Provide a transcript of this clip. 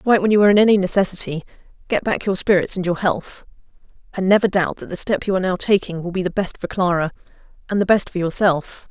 Right when you are in any necessity, get back your spirits and your health. And never doubt that the step you are now taking will be the best for Clara, and the best for yourself.